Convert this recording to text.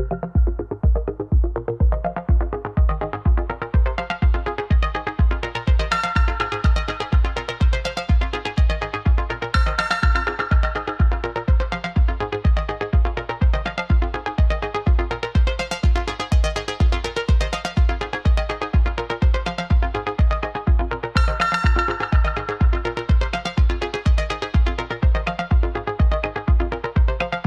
(no speech)